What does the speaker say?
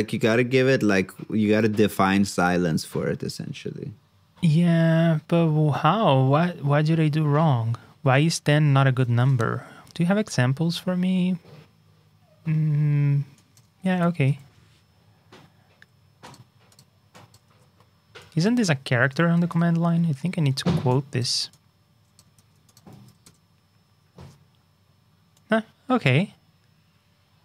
Like, you gotta give it, like, you gotta define silence for it, essentially. Yeah, but how? What did I do wrong? Why is 10 not a good number? Do you have examples for me? Yeah, okay. Isn't this a character on the command line? I think I need to quote this. Huh, okay.